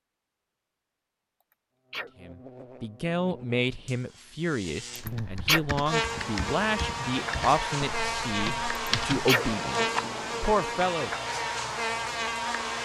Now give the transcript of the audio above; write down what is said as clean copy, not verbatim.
The gale made him furious, and he longed to lash the obstinate sea into obedience. Poor fellow!